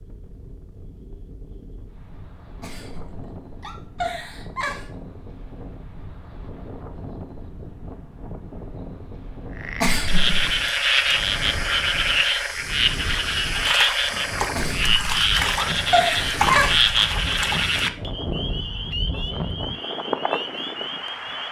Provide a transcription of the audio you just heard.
(no speech)